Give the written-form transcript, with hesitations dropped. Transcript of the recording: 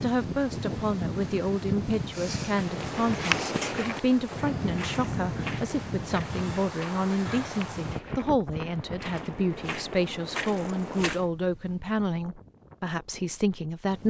To have burst upon her with the old impetuous, candid frankness that had been to frighten and shock her, as if with something bordering on indecency. The hall they entered had the beauty of spacious form and good old oaken panelling. "Perhaps he's thinking of that